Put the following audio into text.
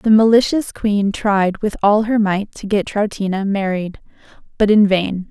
The malicious queen tried with all her might to get Troutina married, but in vain.